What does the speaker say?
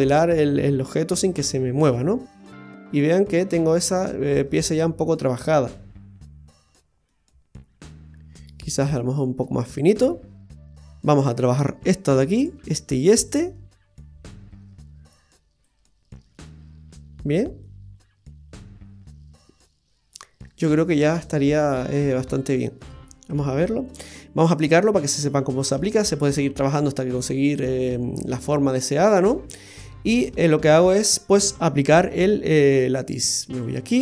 modelar el objeto sin que se me mueva, ¿no? Y vean que tengo esa pieza ya un poco trabajada. Quizás a lo mejor un poco más finito. Vamos a trabajar esta de aquí, este y este. Bien. Yo creo que ya estaría bastante bien. Vamos a verlo. Vamos a aplicarlo para que se sepan cómo se aplica. Se puede seguir trabajando hasta que conseguir la forma deseada, ¿no? Y lo que hago es pues aplicar el látiz. Me voy aquí.